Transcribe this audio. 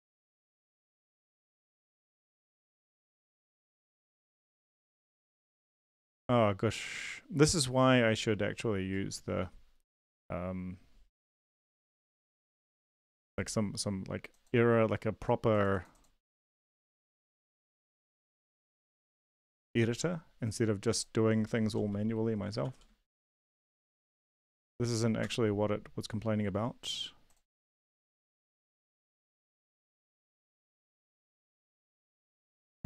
Oh gosh, this is why I should actually use the like some like error, like a proper editor instead of just doing things all manually myself. This isn't actually what it was complaining about.